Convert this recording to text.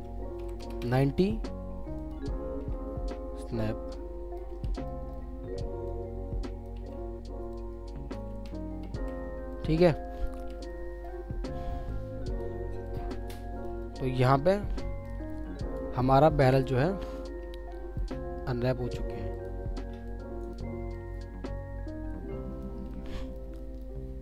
90 snap, ठीक है। तो यहाँ पे हमारा बैरल जो है अनरैप हो चुके हैं।